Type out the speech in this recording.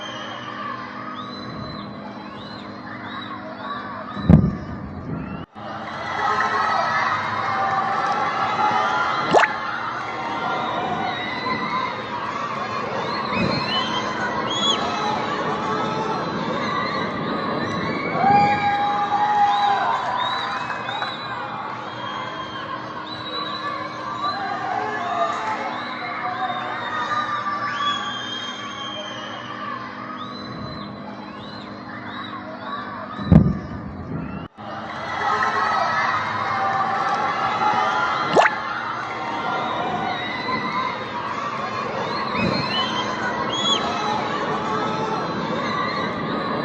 (no speech)